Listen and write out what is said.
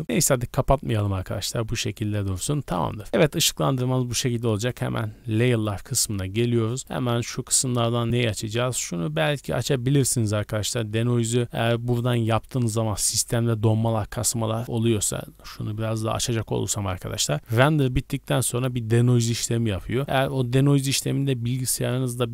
Neyse hadi kapatmayalım arkadaşlar. Bu şekilde dursun. Tamamdır. Evet, ışıklandırmamız bu şekilde olacak. Hemen layer'lar kısmına geliyoruz. Hemen şu kısımlardan neyi açacağız? Şunu belki açabilirsiniz arkadaşlar. Denoise'ü eğer buradan yaptığınız zaman sistemde donmalar, kasmalar oluyorsa, şunu biraz daha açacak olursam arkadaşlar, render bittikten sonra bir denoise işlemi yapıyor. Eğer o denoise işleminde bilgisayarınızda